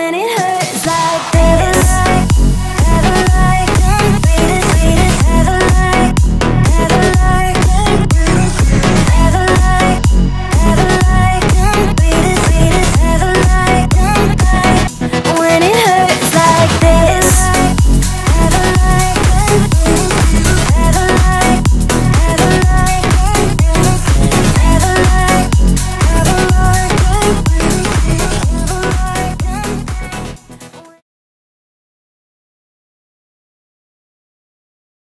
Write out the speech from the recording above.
And it hurts like this. Never like sweetest, sweetest. Never like never like sweetest, sweetest. Never like when it hurts like this. Never like never like never like never like never like.